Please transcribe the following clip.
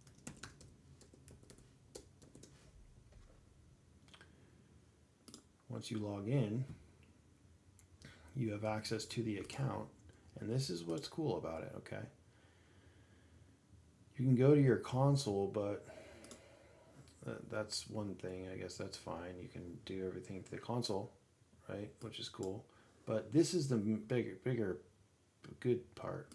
Once you log in, you have access to the account, and this is what's cool about it, okay? You can go to your console, but that's one thing, I guess that's fine. You can do everything to the console, right? Which is cool. But this is the bigger good part.